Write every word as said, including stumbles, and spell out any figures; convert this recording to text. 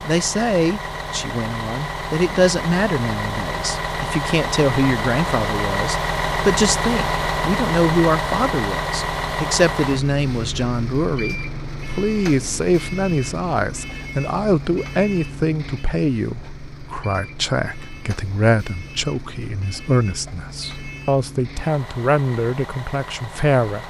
They say, she went on, that it doesn't matter nowadays if you can't tell who your grandfather was. But just think, we don't know who our father was, except that his name was John Drury. Please save Nanny's eyes, and I'll do anything to pay you, cried Jack, getting red and choky in his earnestness, as they tend to render the complexion fairer.